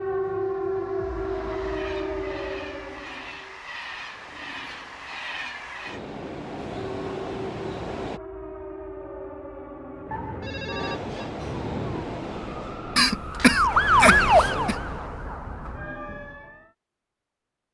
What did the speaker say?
(no speech)